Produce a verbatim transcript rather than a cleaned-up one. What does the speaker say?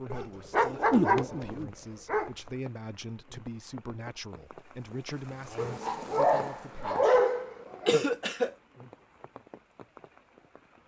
neighborhood were still appearances which they imagined to be supernatural, and Richard Maskins flipped off the page.